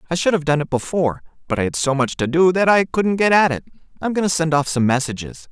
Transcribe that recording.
I should have done it before, but I had so much to do that I couldn't get at it. I'm gonna send off some messages.